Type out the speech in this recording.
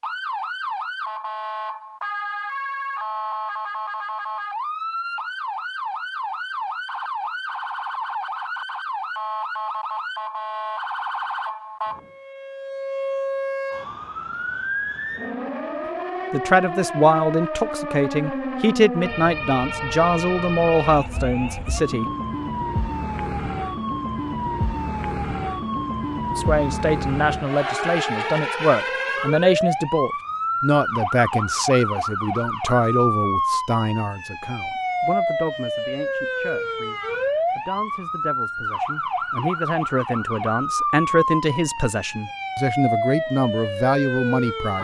The tread of this wild, intoxicating, heated midnight dance jars all the moral hearthstones of the city. Swaying state and national legislation has done its work, and the nation is debauched. Not that can save us if we don't tide over with Steinard's account. One of the dogmas of the ancient church reads, "A dance is the devil's possession, and he that entereth into a dance entereth into his possession." Possession of a great number of valuable money prizes.